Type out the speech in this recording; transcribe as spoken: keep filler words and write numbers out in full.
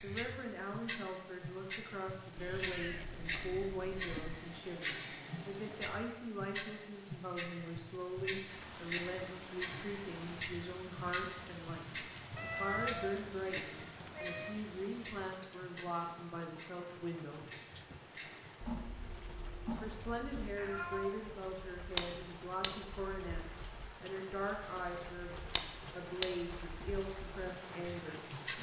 The Reverend Alan Telford looked across the bare waste and cold white hills and shivered, as if the icy lifelessness about him were slowly or relentlessly creeping into his own heart and life. The fire burned brightly, and a few green plants were in blossom by the south window. Her splendid hair braided about her head in a glossy coronet, and her dark eyes were ablaze with ill-suppressed anger.